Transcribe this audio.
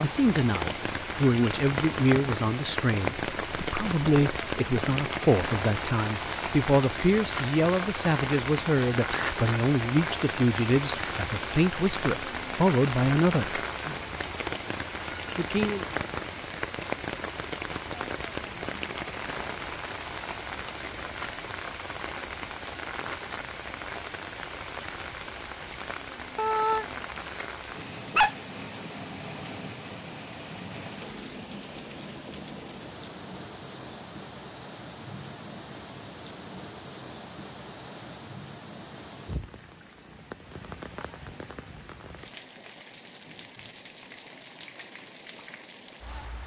It seemed a night during which every ear was on the strain. Probably it was not a fourth of that time before the fierce yell of the savages was heard, but it only reached the fugitives as a faint whisper, followed by another. "The King!"